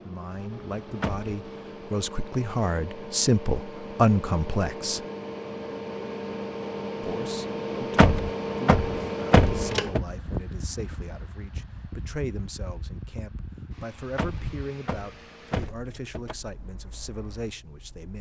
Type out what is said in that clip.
The mind, like the body, grows quickly hard, simple, uncomplex. Force, simple life when it is safely out of reach, betray themselves in camp by forever peering about for the artificial excitements of civilization which they miss.